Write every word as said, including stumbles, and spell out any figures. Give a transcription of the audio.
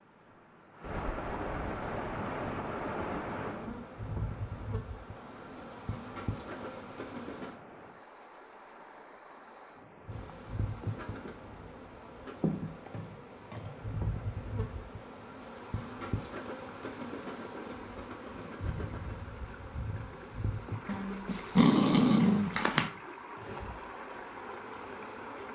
(no speech)